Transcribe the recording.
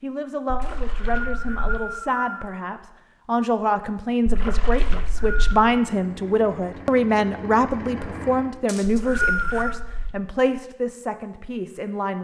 He lives alone, which renders him a little sad, perhaps. Enjolras complains of his greatness, which binds him to widowhood. 3 men rapidly performed their maneuvers in force and placed this second piece in line